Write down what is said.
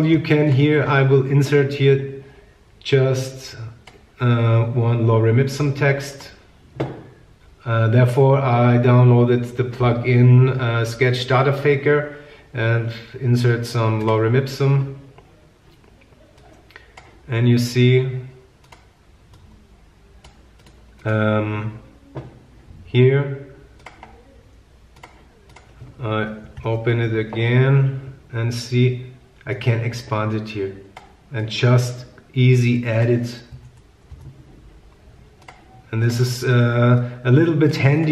You can hear, I will insert here just one lorem ipsum text. Therefore, I downloaded the plugin Sketch Data Faker and insert some lorem ipsum. And you see here, I open it again and see I can expand it here and just easy edit. And this is a little bit handy